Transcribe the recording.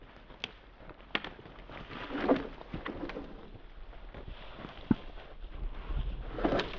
(no speech)